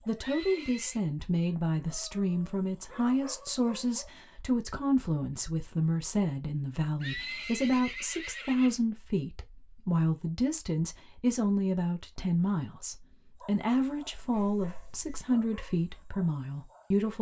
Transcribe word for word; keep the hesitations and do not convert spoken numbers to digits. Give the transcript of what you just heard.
The total descent made by the stream from its highest sources to its confluence with the Merced in the valley is about six thousand feet, while the distance is only about ten miles, an average fall of six hundred feet per mile. Beautiful